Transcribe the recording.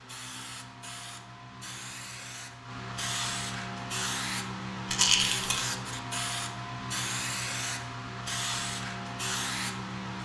(no speech)